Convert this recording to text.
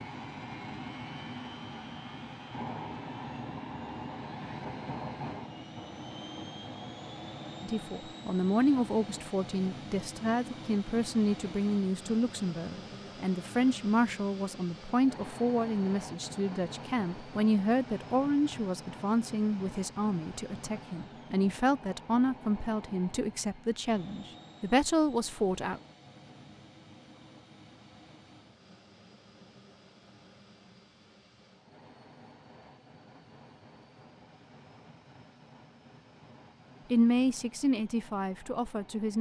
On the morning of August 14, D'Estrades came personally to bring the news to Luxembourg, and the French marshal was on the point of forwarding the message to the Dutch camp when he heard that Orange was advancing with his army to attack him, and he felt that honor compelled him to accept the challenge. The battle was fought out. In May 1685, to offer to his